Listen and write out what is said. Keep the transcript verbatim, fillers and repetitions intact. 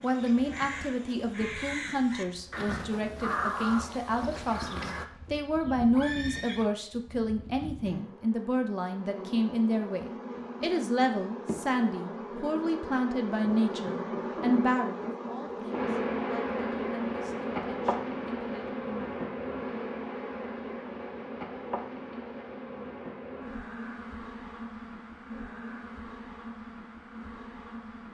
While the main activity of the plume hunters was directed against the albatrosses, they were by no means averse to killing anything in the bird line that came in their way. It is level, sandy, poorly planted by nature, and barren of all things like the tremendous potential infinite in man.